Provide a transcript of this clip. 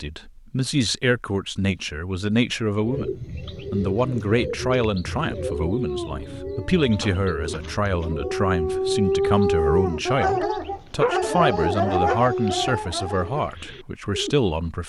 insisted. Mrs. Eyrecourt's nature was the nature of a woman, and the one great trial and triumph of a woman's life. Appealing to her as a trial and a triumph soon to come to her own child, touched fibres under the hardened surface of her heart, which were still unprofessional.